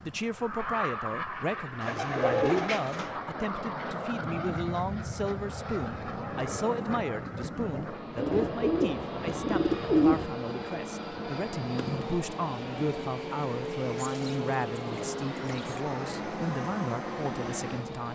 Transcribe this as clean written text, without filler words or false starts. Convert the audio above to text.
The cheerful proprietor, recognizing my big love, attempted to feed me with a long silver spoon. I so admired the spoon that with my teeth I stamped it with our family crest. The retinue had pushed on a good half hour through a winding ravine with steep naked walls, when the vanguard halted a second time.